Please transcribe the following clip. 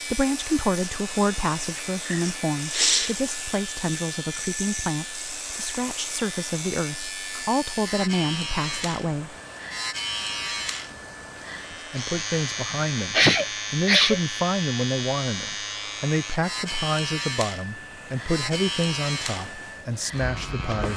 The branch contorted to afford passage for a human form, the displaced tendrils of a creeping plant, the scratched surface of the earth, all told that a man had passed that way. And put things behind them, and then couldn't find them when they wanted them. And they packed the pies at the bottom, and put heavy things on top, and smashed the pies